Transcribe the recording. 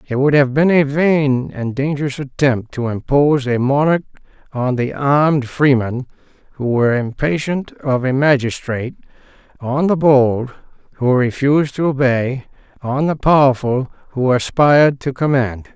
It would have been a vain and dangerous attempt to impose a monarch on the armed freemen who were impatient of a magistrate, on the bold who refused to obey, on the powerful who aspired to command.